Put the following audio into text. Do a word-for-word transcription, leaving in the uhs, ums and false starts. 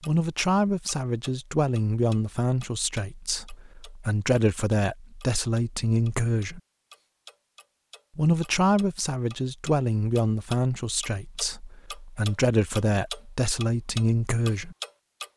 one of a tribe of savages dwelling beyond the financial straits, and dreaded for their desolating incursion. One of a tribe of savages dwelling beyond the financial straits, and dreaded for their desolating incursion.